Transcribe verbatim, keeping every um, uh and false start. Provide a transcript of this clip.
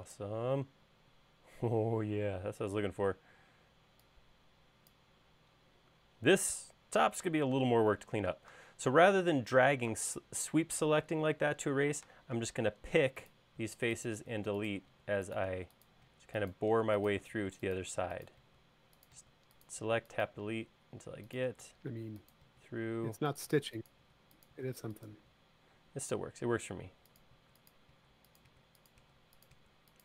Awesome. Oh yeah, that's what I was looking for. This top's gonna be a little more work to clean up. So rather than dragging, sweep selecting like that to erase, I'm just gonna pick these faces and delete as I just kind of bore my way through to the other side. Just select, tap, delete until I get I mean, through. It's not stitching. It is something. It still works. It works for me.